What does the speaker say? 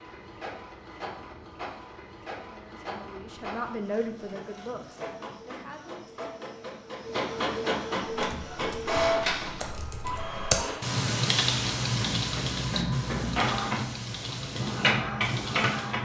Have not been noted for their good looks.